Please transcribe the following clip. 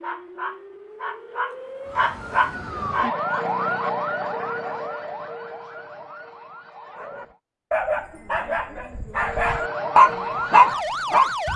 (no speech)